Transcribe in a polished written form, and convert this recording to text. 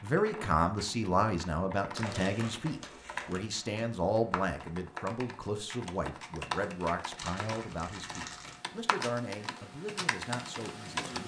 Very calm, the sea lies now about Tintaggon's feet, where he stands all black amid crumbled cliffs of white, with red rocks piled about his feet. Mr. Darnay, oblivion is not so easy to